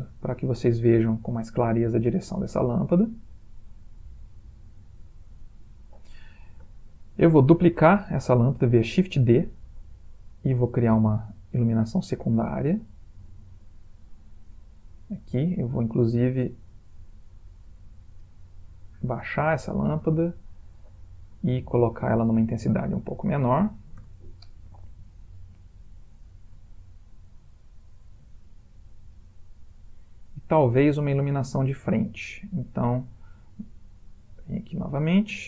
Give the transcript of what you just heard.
para que vocês vejam com mais clareza a direção dessa lâmpada. Eu vou duplicar essa lâmpada via Shift D e vou criar uma iluminação secundária. Aqui eu vou inclusive baixar essa lâmpada e colocar ela numa intensidade um pouco menor. E talvez uma iluminação de frente. Então, venho aqui novamente.